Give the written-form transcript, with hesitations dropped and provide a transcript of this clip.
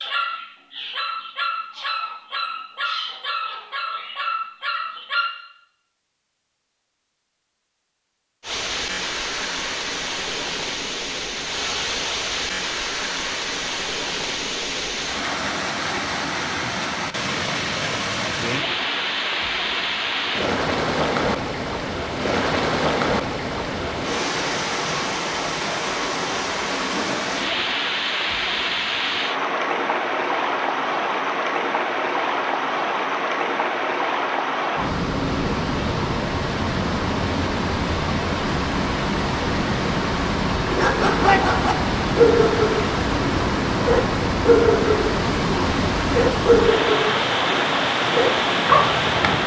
(no speech)